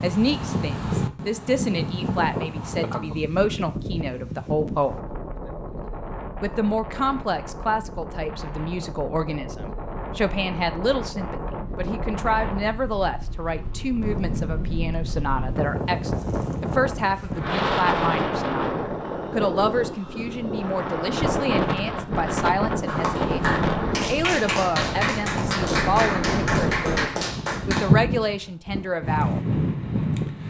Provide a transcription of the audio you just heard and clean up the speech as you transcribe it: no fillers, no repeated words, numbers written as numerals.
As Niecks thinks, this dissonant E-flat may be said to be the emotional keynote of the whole poem. With the more complex classical types of the musical organism, Chopin had little sympathy, but he contrived nevertheless to write 2 movements of a piano sonata that are excellent. The first half of the B-flat minor sonata. Could a lover's confusion be more deliciously enhanced by silence and hesitation? Ehlert above evidently sees the following picture of Berlioz, with the regulation tender avowal.